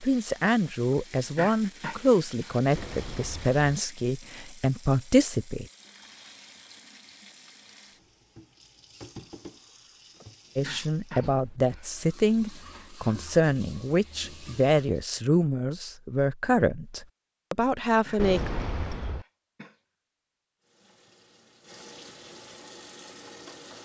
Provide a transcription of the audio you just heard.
Prince Andrew, as one closely connected with Speransky and participated about that sitting, concerning which various rumors were current. About half an acre